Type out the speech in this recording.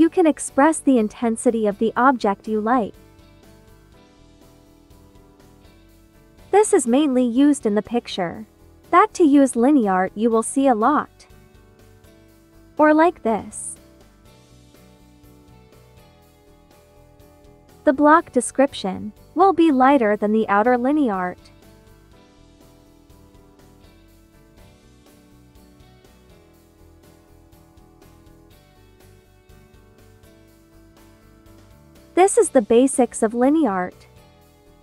You can express the intensity of the object you light. This is mainly used in the picture. That to use linear you will see a lot. Or like this. The block description will be lighter than the outer linear. This is the basics of linear.